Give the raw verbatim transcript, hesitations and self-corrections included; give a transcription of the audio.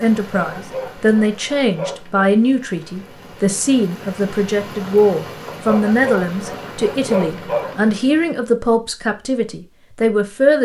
enterprise. Then they changed, by a new treaty, the scene of the projected war from the Netherlands to Italy, and hearing of the Pope's captivity, they were further